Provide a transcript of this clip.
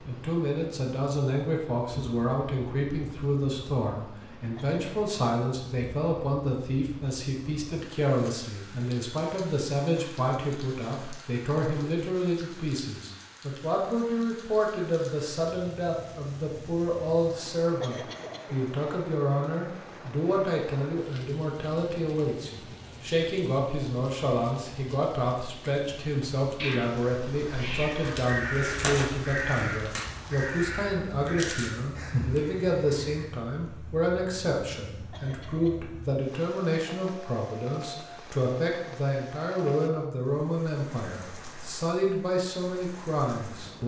In 2 minutes, a dozen angry foxes were out and creeping through the store. In vengeful silence, they fell upon the thief as he feasted carelessly, and in spite of the savage fight he put up, they tore him literally to pieces. But what will be reported of the sudden death of the poor old servant? You talk of your honor? Do what I tell you, and immortality awaits you. Shaking off his nonchalance, he got up, stretched himself elaborately, and trotted down briskly into the tundra. Locusta and Agrippina, living at the same time, were an exception, and proved the determination of Providence to effect the entire ruin of the Roman Empire, sullied by so many crimes.